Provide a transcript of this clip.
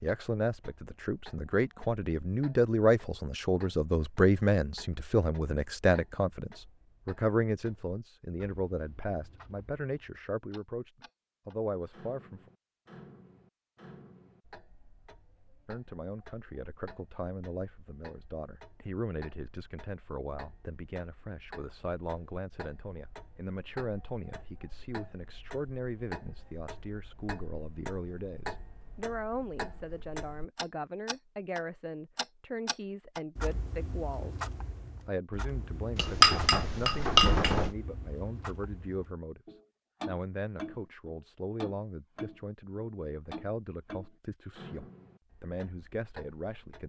The excellent aspect of the troops and the great quantity of new deadly rifles on the shoulders of those brave men seemed to fill him with an ecstatic confidence. Recovering its influence in the interval that had passed, my better nature sharply reproached me, although I was far from returned to my own country at a critical time in the life of the miller's daughter. He ruminated his discontent for a while, then began afresh with a sidelong glance at Antonia. In the mature Antonia, he could see with an extraordinary vividness the austere schoolgirl of the earlier days. There are only, said the gendarme, a governor, a garrison, turnkeys, and good thick walls. I had presumed to blame her. Nothing could satisfy me but my own perverted view of her motives. Now and then a coach rolled slowly along the disjointed roadway of the Calle de la Constitution. The man whose guest I had rashly